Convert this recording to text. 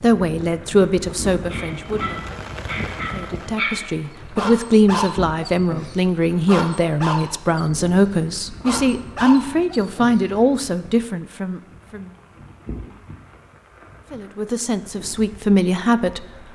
Their way led through a bit of sober French woodland, faded tapestry, but with gleams of live emerald lingering here and there among its browns and ochres. You see, I'm afraid you'll find it all so different from... Fill it with a sense of sweet familiar habit,